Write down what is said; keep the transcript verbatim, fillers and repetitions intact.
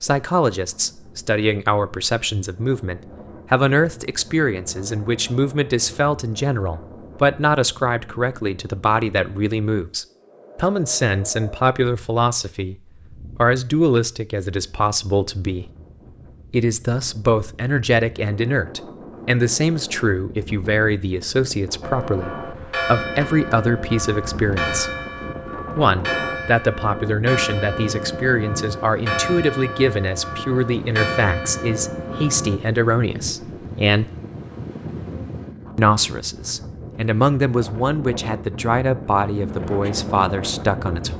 Psychologists, studying our perceptions of movement, have unearthed experiences in which movement is felt in general, but not ascribed correctly to the body that really moves. Common sense and popular philosophy are as dualistic as it is possible to be. It is thus both energetic and inert, and the same is true, if you vary the associates properly, of every other piece of experience. one. That the popular notion that these experiences are intuitively given as purely inner facts is hasty and erroneous. And rhinoceroses, and among them was one which had the dried-up body of the boy's father stuck on its